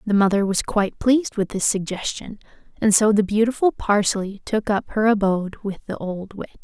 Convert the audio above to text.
The mother was quite pleased with this suggestion, and so the beautiful Parsley took up her abode with the old witch.